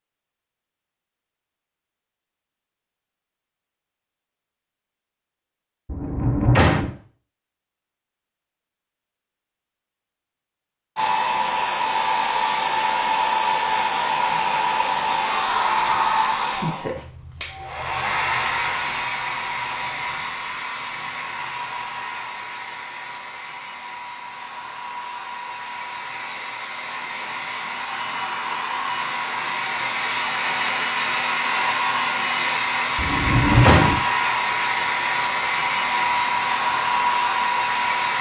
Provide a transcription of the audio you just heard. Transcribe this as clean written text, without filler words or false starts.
Entonces,